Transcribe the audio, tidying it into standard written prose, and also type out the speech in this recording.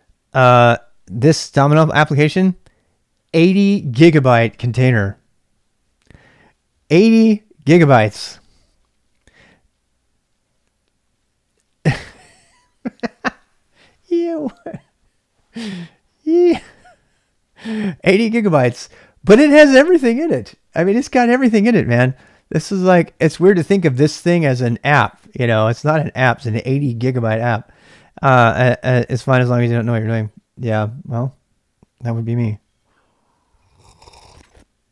this Domino application, 80 gigabyte container. 80 gigabytes. Ew. 80 gigabytes. But it has everything in it. I mean, it's got everything in it, man. This is like, it's weird to think of this thing as an app. You know, it's not an app. It's an 80 gigabyte app. It's fine as long as you don't know what you're doing. Yeah, well, that would be me.